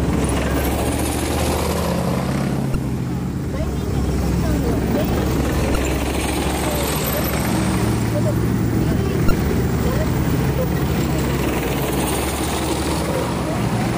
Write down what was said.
(no speech)